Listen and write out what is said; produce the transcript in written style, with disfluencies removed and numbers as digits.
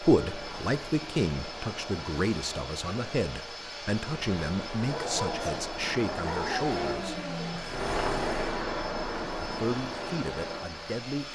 would, like the king, touch the greatest of us on the head, and touching them make such heads shake on their shoulders. 30 feet of it, a deadly